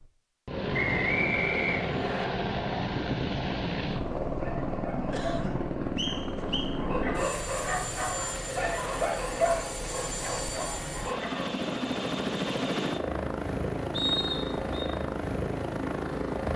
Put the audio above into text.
(no speech)